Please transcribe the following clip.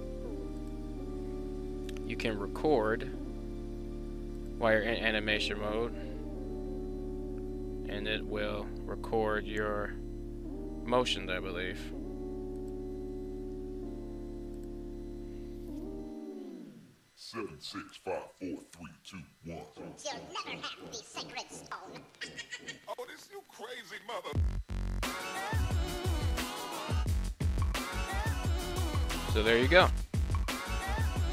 You can record while you're in animation mode, and it will record your motions, I believe. Seven, 6, 5, 4, 3, 2, 1. You'll never have the sacred stone. Oh, this you crazy mother. So there you go.